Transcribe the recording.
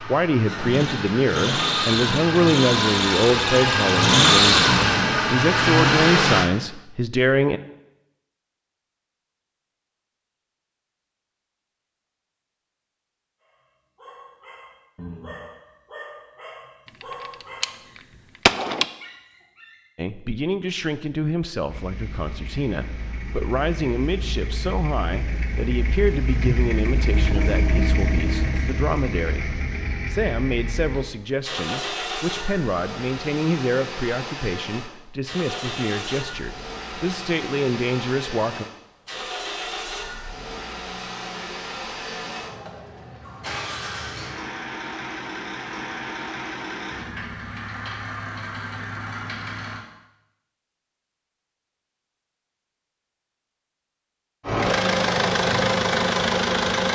Whitey had pre-empted the mirror, and was hungrily measuring the old plague collar in the danger. His extraordinary size, his daring beginning to shrink into himself like a concertina, but rising amidships so high that he appeared to be giving an imitation of that peaceful beast, the dromedary. Sam made several suggestions, which Penrod, maintaining his air of preoccupation, dismissed with mere gesture. This stately and dangerous walk of